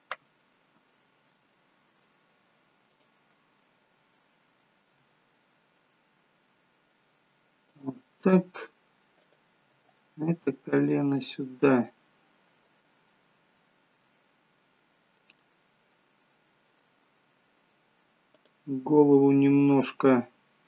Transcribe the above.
Вот так. Это колено сюда. Голову немножко